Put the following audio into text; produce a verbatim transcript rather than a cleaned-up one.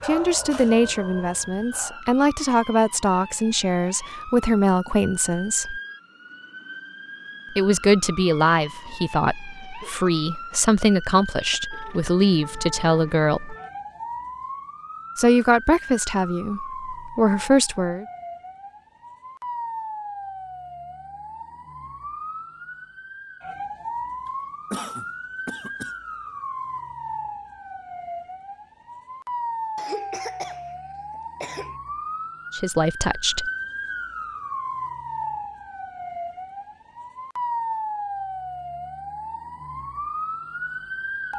She understood the nature of investments and liked to talk about stocks and shares with her male acquaintances. It was good to be alive, he thought. Free, something accomplished, with leave to tell a girl. "So you got breakfast, have you?" were her first words. His life touched.